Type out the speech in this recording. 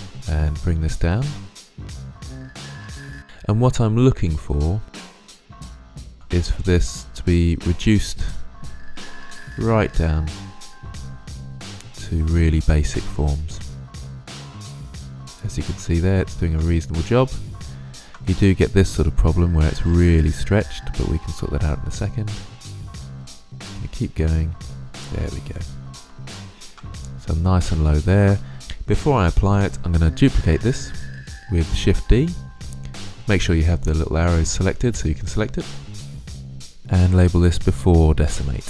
and bring this down. And what I'm looking for is for this to be reduced right down to really basic forms. As you can see there, it's doing a reasonable job. You do get this sort of problem where it's really stretched, but we can sort that out in a second. You keep going. There we go. So nice and low there. Before I apply it, I'm going to duplicate this with Shift D. Make sure you have the little arrows selected so you can select it. And label this before decimate.